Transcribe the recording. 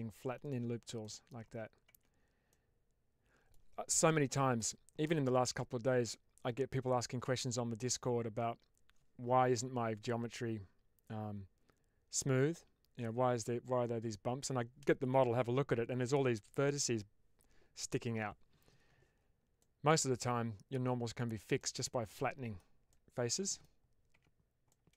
flatten in loop tools like that. So many times, even in the last couple of days, I get people asking questions on the Discord about why isn't my geometry smooth? You know, why are there these bumps? And I get the model, have a look at it, and there's all these vertices sticking out. Most of the time, your normals can be fixed just by flattening faces.